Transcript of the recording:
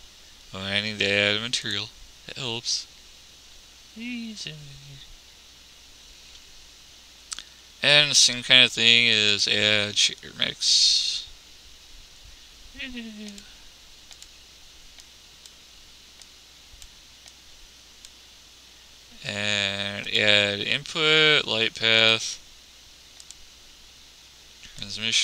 Oh, I need to add material. That helps. Easy. And the same kind of thing is add shader mix. And add input, light path, transmission.